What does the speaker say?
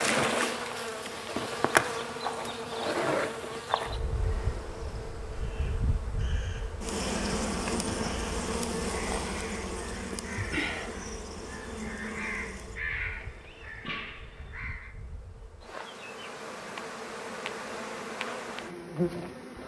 (no speech)